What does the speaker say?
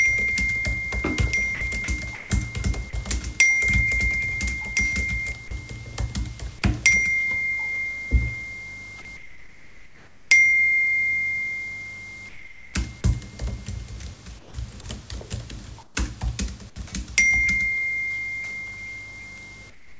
(no speech)